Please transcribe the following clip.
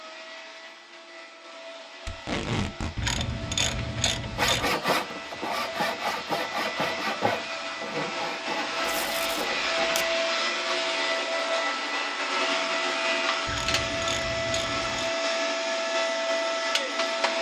(no speech)